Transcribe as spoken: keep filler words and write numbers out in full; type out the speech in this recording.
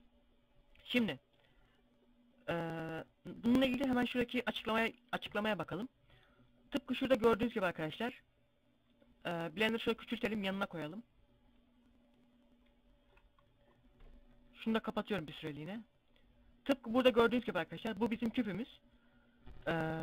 Şimdi ee, bununla ilgili hemen şuradaki açıklamaya açıklamaya bakalım. Tıpkı şurada gördüğünüz gibi arkadaşlar. Ee, Blender'ı şöyle küçültelim, yanına koyalım. Şunu da kapatıyorum bir süreliğine. Tıpkı burada gördüğünüz gibi arkadaşlar, bu bizim küpümüz. Ee,